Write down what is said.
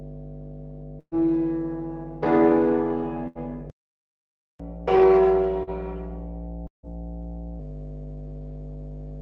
(no speech)